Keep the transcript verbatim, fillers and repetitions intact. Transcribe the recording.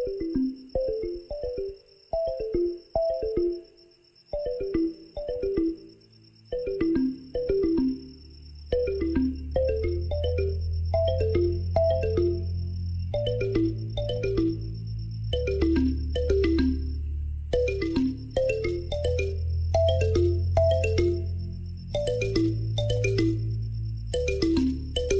(no speech)